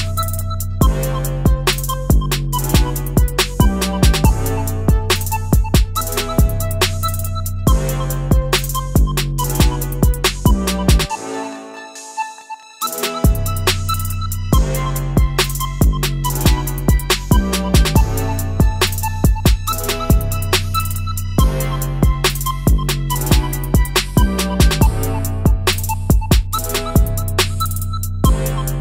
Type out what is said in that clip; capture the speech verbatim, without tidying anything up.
(no speech)